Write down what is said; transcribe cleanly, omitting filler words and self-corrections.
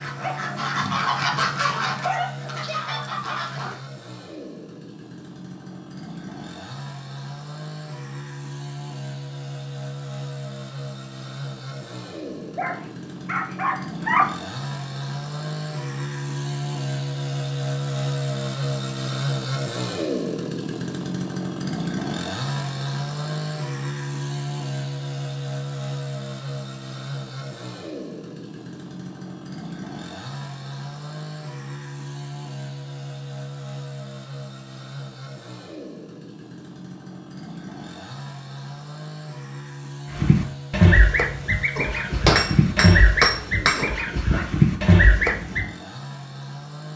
(no speech)